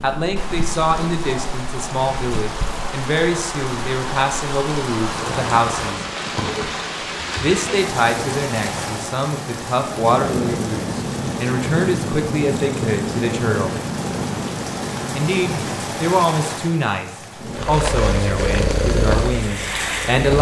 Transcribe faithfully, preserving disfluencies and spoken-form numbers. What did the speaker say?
At length they saw in the distance a small village, and very soon they were passing over the roofs of the houses. This they tied to their necks with some of the tough water-lily roots, and returned as quickly as they could to the turtle. Indeed, they were almost too nice, also in their way, with dark wings, and a